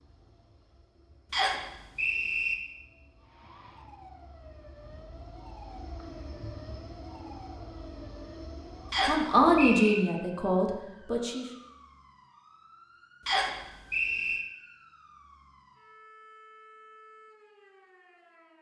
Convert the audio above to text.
Come on, Eugenia, they called, but she...